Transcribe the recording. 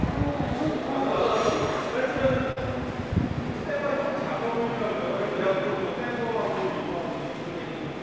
(no speech)